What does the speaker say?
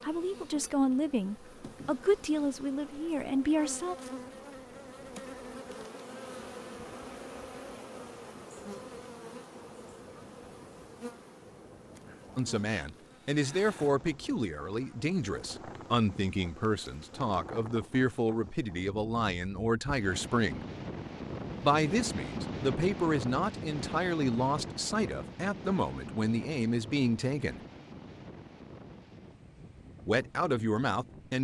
I believe we'll just go on living a good deal as we live here and be ourselves. A man, and is therefore peculiarly dangerous. Unthinking persons talk of the fearful rapidity of a lion or tiger spring. By this means, the paper is not entirely lost sight of at the moment when the aim is being taken. Wet out of your mouth and